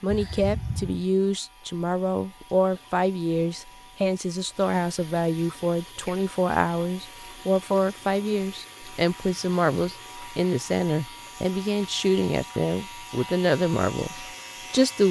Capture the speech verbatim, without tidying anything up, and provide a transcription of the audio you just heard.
Money kept to be used tomorrow or five years, hence is a storehouse of value for twenty-four hours or for five years, and puts the marbles in the center and began shooting at them with another marble. Just do